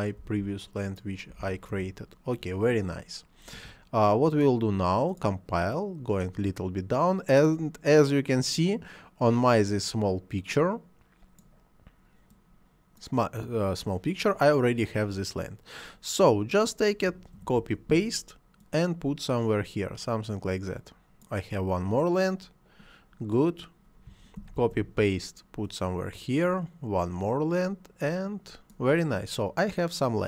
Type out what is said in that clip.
my previous land which I created. Okay, very nice. What we will do now, compile, going a little bit down, and as you can see on my this small picture, I already have this land. So just take it, copy paste, and put somewhere here, something like that. I have one more land, good. Copy paste, put somewhere here, one more land, and very nice. So I have some land.